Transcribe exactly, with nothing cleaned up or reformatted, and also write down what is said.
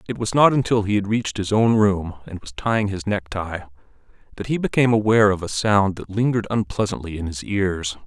It was not until he had reached his own room and was tying his necktie that he became aware of a sound that lingered unpleasantly in his ears.